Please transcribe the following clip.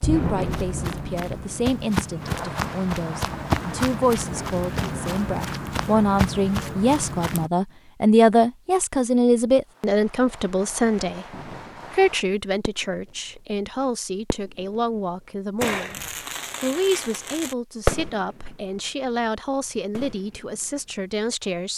Two bright faces appeared at the same instant at different windows, and two voices called in the same breath, one answering, "Yes, godmother," and the other, "Yes, cousin Elizabeth." An uncomfortable Sunday. Gertrude went to church, and Halsey took a long walk in the morning. Louise was able to sit up, and she allowed Halsey and Liddy to assist her downstairs